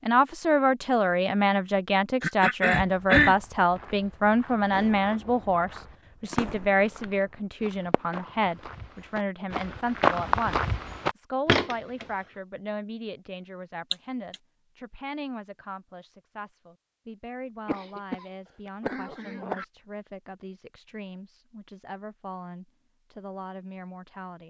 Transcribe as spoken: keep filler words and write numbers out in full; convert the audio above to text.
An officer of artillery, a man of gigantic stature and of robust health, being thrown from an unmanageable horse, received a very severe contusion upon the head, which rendered him insensible at once. The skull was slightly fractured, but no immediate danger was apprehended. Trepanning was accomplished successfully. To be buried while alive is, beyond question, the most terrific of these extremes which has ever fallen to the lot of mere mortality.